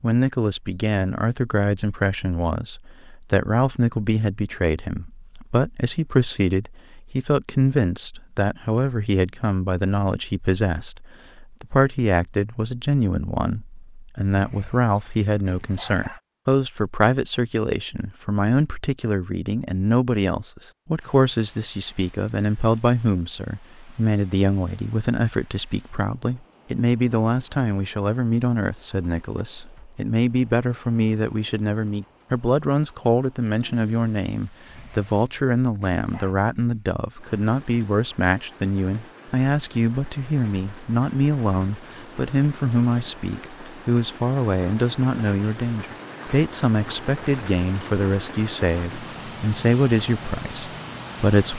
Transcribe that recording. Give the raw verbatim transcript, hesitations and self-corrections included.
When Nicholas began, Arthur Gride's impression was that Ralph Nickleby had betrayed him, but as he proceeded, he felt convinced that, however he had come by the knowledge he possessed, the part he acted was a genuine one, and that with Ralph he had no concern. Posed for private circulation, for my own particular reading, and nobody else's. What course is this you speak of, and impelled by whom, sir? Demanded the young lady, with an effort to speak proudly. It may be the last time we shall ever meet on earth, said Nicholas. It may be better for me that we should never meet. Her blood runs cold at the mention of your name. The vulture and the lamb, the rat and the dove, could not be worse matched than you and I ask you but to hear me, not me alone, but him for whom I speak, who is far away and does not know your danger. State some expected gain for the risk you save, and say what is your price. But it's